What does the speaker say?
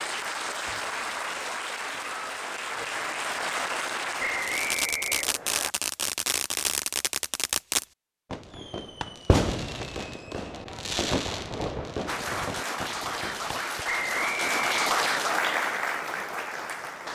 (no speech)